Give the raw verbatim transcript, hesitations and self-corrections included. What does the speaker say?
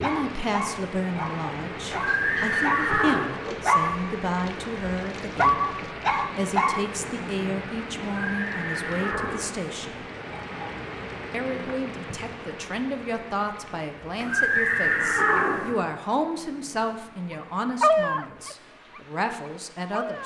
When I passed Laverna Lodge, I think of him saying goodbye to her at the gate as he takes the air each morning on his way to the station. Hurriedly detect the trend of your thoughts by a glance at your face. You are Holmes himself in your honest moments, Raffles at others.